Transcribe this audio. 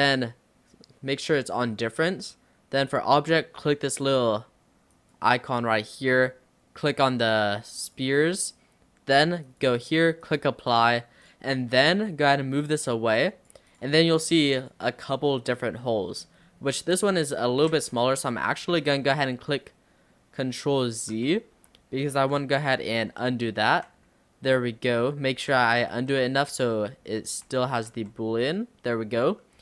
then make sure it's on difference. Then for object, click this little icon right here, click on the spears, then go here, click apply, and then go ahead and move this away, and then you'll see a couple different holes, which this one is a little bit smaller, so I'm actually going to go ahead and click Control Z because I want to go ahead and undo that. There we go. Make sure I undo it enough so it still has the boolean. There we go.